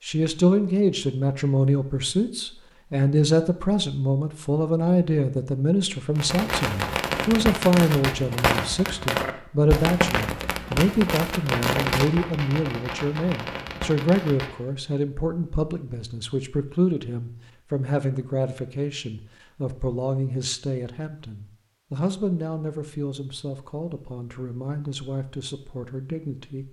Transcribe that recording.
She is still engaged in matrimonial pursuits, and is at the present moment full of an idea that the minister from Saxony, who is a fine old gentleman of 60, but a bachelor, may be got to marry Lady Amelia Germain. Sir Gregory, of course, had important public business which precluded him from having the gratification of prolonging his stay at Hampton. The husband now never feels himself called upon to remind his wife to support her dignity